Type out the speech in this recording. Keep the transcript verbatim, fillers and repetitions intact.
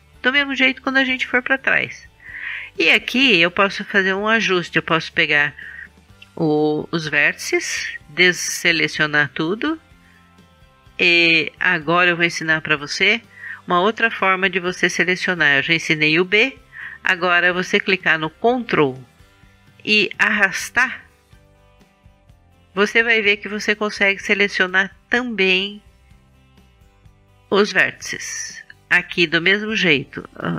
do mesmo jeito quando a gente for para trás. E aqui eu posso fazer um ajuste, eu posso pegar o, os vértices, desselecionar tudo. E agora eu vou ensinar para você uma outra forma de você selecionar. Eu já ensinei o B, agora você clicar no Ctrl e arrastar. Você vai ver que você consegue selecionar também os vértices. Aqui do mesmo jeito.